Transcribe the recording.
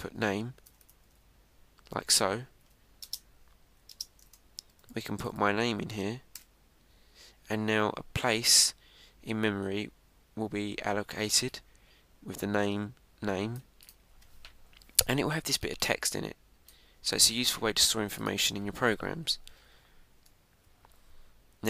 put name, like so. We can put my name in here, and now a place in memory will be allocated with the name, and it will have this bit of text in it. So it's a useful way to store information in your programs. Now